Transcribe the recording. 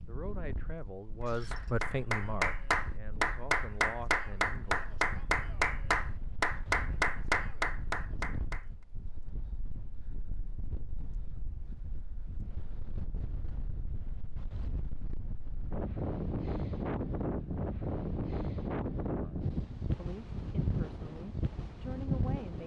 The road I traveled was but faintly marked, and was often lost and mingled. Impersonally, turning away and